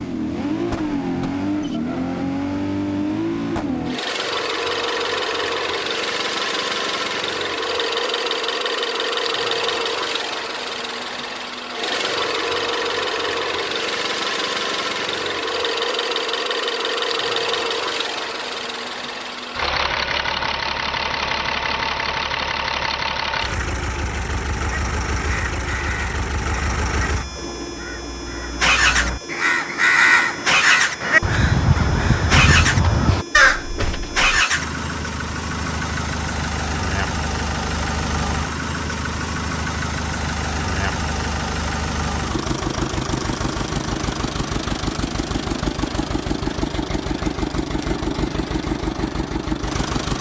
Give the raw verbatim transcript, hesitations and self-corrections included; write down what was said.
(no speech)